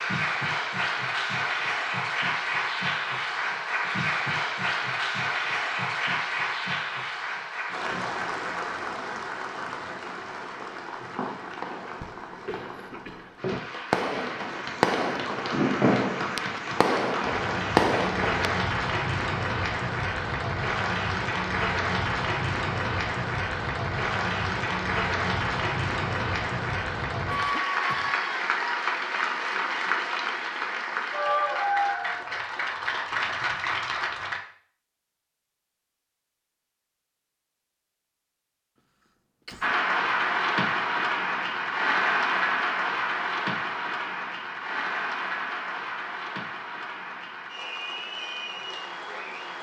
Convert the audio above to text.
(no speech)